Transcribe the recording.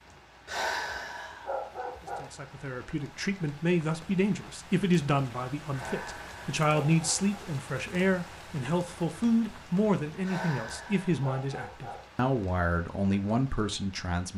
Psychotherapeutic treatment may thus be dangerous if it is done by the unfit. The child needs sleep and fresh air and healthful food more than anything else if his mind is active. Now wired, only one person transmits